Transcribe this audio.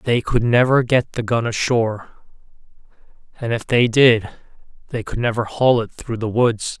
They could never get the gun ashore, and if they did, they could never haul it through the woods.